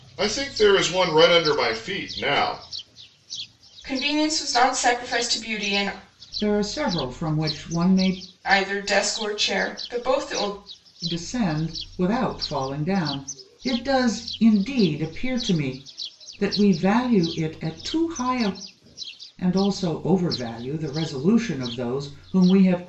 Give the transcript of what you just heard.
I think there is one right under my feet now. Convenience was not sacrificed to beauty, and there are several from which one may either desk or chair, but both the old descend without falling down. It does indeed appear to me that we value it at too high a and also overvalue the resolution of those whom we have